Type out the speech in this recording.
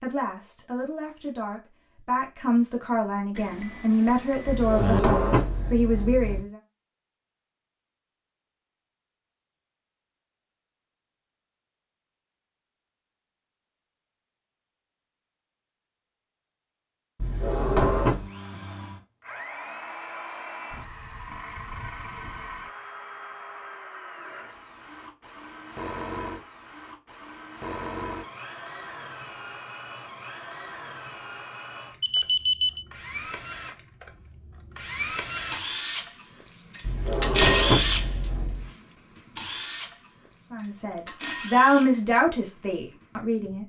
At last, a little after dark, back comes the carline again, and he met her at the door of the hut, for he was weary of his son said, "Thou misdoubtest thee," not reading it.